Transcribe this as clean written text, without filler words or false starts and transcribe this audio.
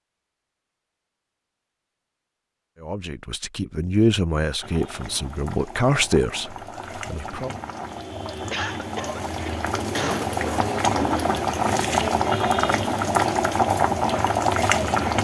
My object was to keep the news of my escape from some remote Carstairs.